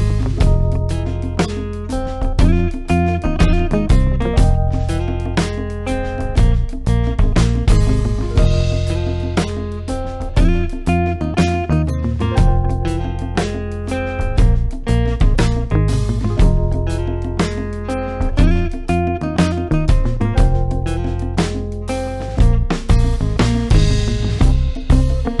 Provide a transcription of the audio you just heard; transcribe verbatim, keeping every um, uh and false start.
(no speech)